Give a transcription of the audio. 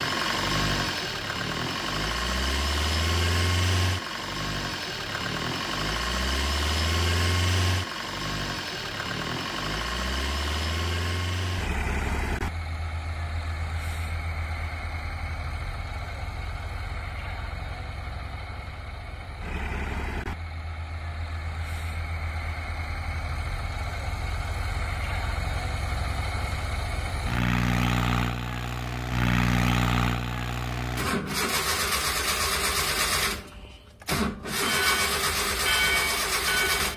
(no speech)